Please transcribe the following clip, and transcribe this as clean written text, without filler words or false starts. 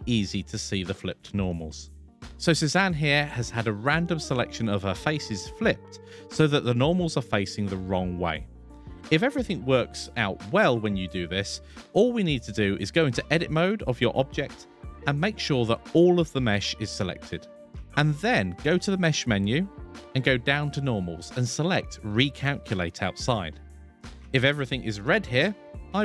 easy to see the flipped normals. So Suzanne here has had a random selection of her faces flipped so that the normals are facing the wrong way. If everything works out well when you do this, all we need to do is go into edit mode of your object and make sure that all of the mesh is selected. And then go to the mesh menu and go down to normals and select recalculate outside. If everything is red here, I